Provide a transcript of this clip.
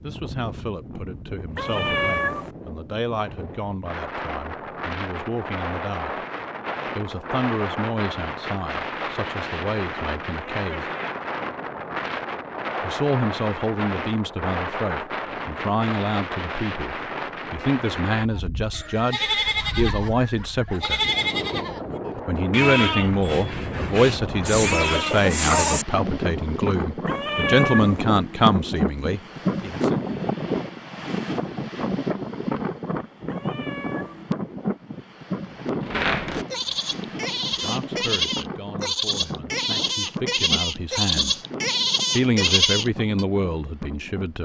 This was how Philip put it to himself at length, when the daylight had gone by that time, and he was walking in the dark. There was a thunderous noise outside, such as the waves make in a cave. He saw himself holding the Deemster by the throat, and crying aloud to the people, "You think this man is a just judge? He is a whited sepulchre." When he knew anything more, a voice at his elbow was saying out of the palpitating gloom, "The gentleman can't come, seemingly." Dark spirits had gone before him and snatched his victim out of his hands, feeling as if everything in the world had been shivered to